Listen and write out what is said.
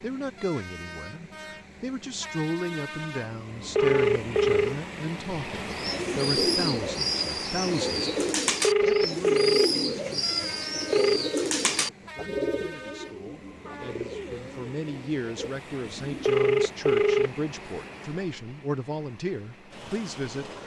They were not going anywhere. They were just strolling up and down, staring at each other and talking. There were thousands. Captain Williams was school and has been for many years rector of St. John's Church in Bridgeport. For information or to volunteer, please visit